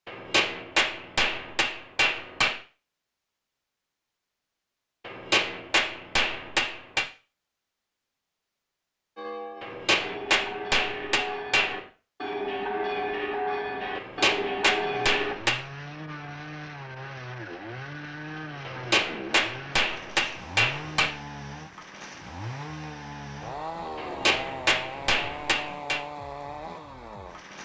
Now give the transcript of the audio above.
(no speech)